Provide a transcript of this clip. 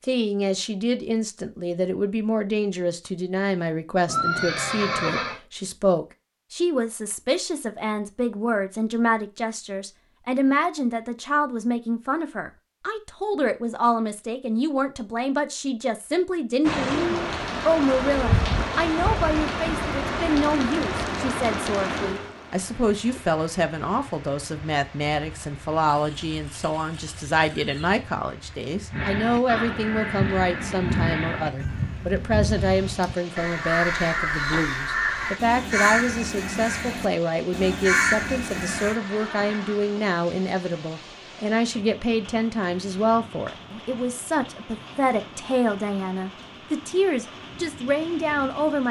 Seeing, as she did instantly, that it would be more dangerous to deny my request than to accede to it, she spoke. She was suspicious of Anne's big words and dramatic gestures, and imagined that the child was making fun of her. I told her it was all a mistake and you weren't to blame, but she just simply didn't believe me. Oh, Marilla, I know by your face that it's been no use, she said sorrowfully. I suppose you fellows have an awful dose of mathematics and philology and so on, just as I did in my college days. I know everything will come right sometime or other, but at present I am suffering from a bad attack of the blues. The fact that I was a successful playwright would make the acceptance of the sort of work I am doing now inevitable, and I should get paid 10 times as well for it. It was such a pathetic tale, Diana. The tears just rained down over my